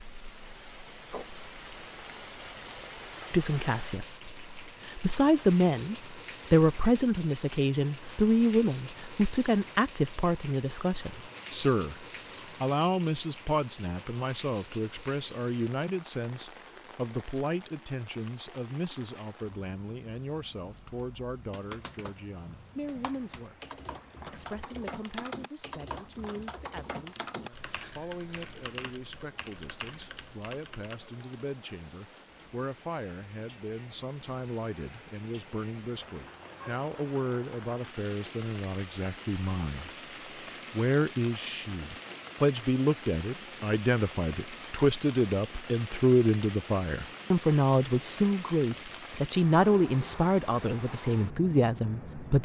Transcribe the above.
To St. Cassius. Besides the men, there were present on this occasion 3 women who took an active part in the discussion. Sir, allow Mrs. Podsnap and myself to express our united sense of the polite attentions of Mrs. Alfred Lamley and yourself towards our daughter Georgiana. Mere woman's work, expressing the comparative respect which means the absolute scorn. Following it at a respectful distance, Riot passed into the bedchamber, where a fire had been some time lighted and was burning briskly. Now a word about affairs that are not exactly mine. Where is she? Pledgeby looked at it, identified it, twisted it up, and threw it into the fire. For knowledge was so great that she not only inspired others with the same enthusiasm, but